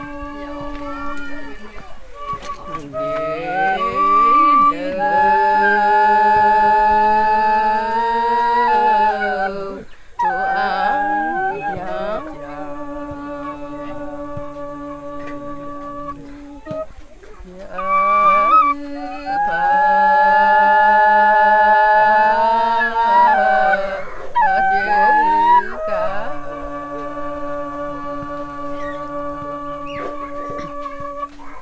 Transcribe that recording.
(no speech)